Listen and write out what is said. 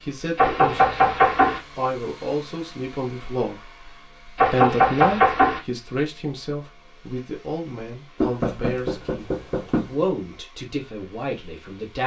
He said first, "I will also sleep on the floor." And at night he stretched himself with the old man on the bear skin. Wont to differ widely from the